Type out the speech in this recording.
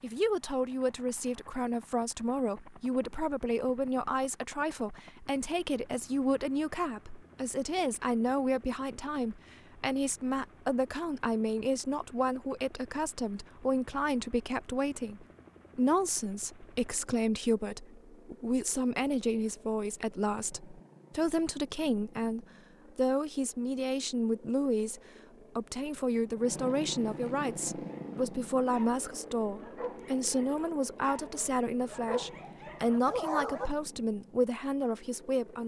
If you were told you were to receive the crown of France tomorrow, you would probably open your eyes a trifle and take it as you would a new cap. As it is, I know we're behind time, and the Count, is not one who is accustomed or inclined to be kept waiting." "Nonsense!" exclaimed Hubert, with some energy in his voice at last. "Tell them to the king, and, though his mediation with Louis, obtain for you the restoration of your rights." It was before La Masque's door, and Sir Norman was out of the saddle in a flash, and knocking like a postman with the handle of his whip on